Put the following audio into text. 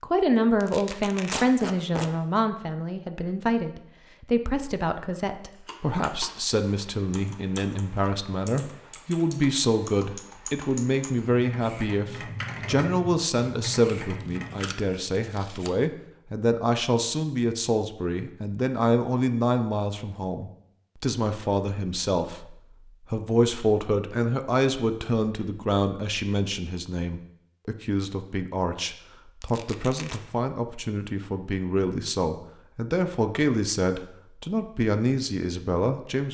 Quite a number of old family friends of the Gillenormand family had been invited. They pressed about Cosette. "Perhaps," said Miss Tilney in an embarrassed manner, "you would be so good. It would make me very happy if... General will send a servant with me, I dare say, half the way, and then I shall soon be at Salisbury, and then I am only 9 miles from home. 'Tis my father himself." Her voice faltered, and her eyes were turned to the ground as she mentioned his name. Accused of being arch, thought the present a fine opportunity for being really so, and therefore gaily said, "Do not be uneasy, Isabella. James